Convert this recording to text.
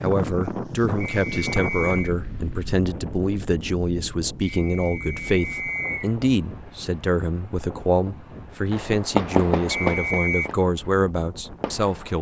However, Durham kept his temper under and pretended to believe that Julius was speaking in all good faith. "Indeed," said Durham with a qualm, for he fancied Julius might have learned of Gore's whereabouts, himself killed